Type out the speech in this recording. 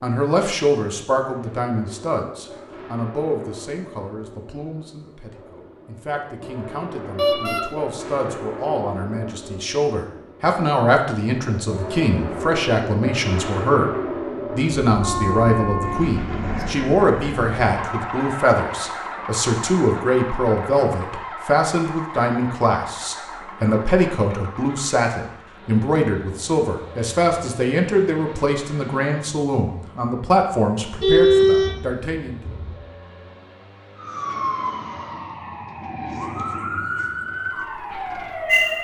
On her left shoulder sparkled the diamond studs, on a bow of the same color as the plumes in the petticoat. In fact, the king counted them, and the 12 studs were all on her majesty's shoulder. Half an hour after the entrance of the king, fresh acclamations were heard. These announced the arrival of the queen. She wore a beaver hat with blue feathers, a surtout of gray pearl velvet, fastened with diamond clasps, and a petticoat of blue satin, embroidered with silver. As fast as they entered, they were placed in the grand saloon, on the platforms prepared for them. D'Artagnan.